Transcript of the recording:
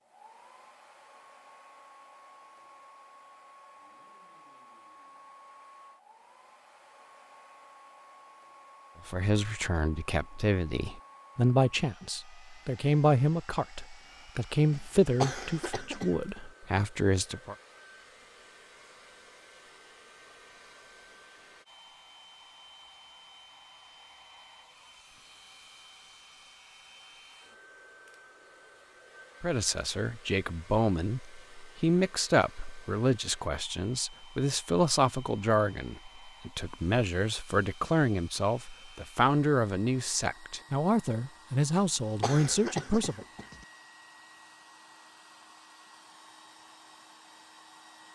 For his return to captivity. Then by chance there came by him a cart that came thither to fetch wood. After his departure. Predecessor, Jacob Bowman, he mixed up religious questions with his philosophical jargon and took measures for declaring himself the founder of a new sect. Now Arthur and his household were in search of Percival.